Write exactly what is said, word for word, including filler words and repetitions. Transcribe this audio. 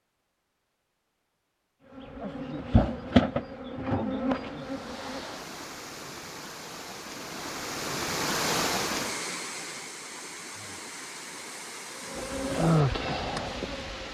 Okay.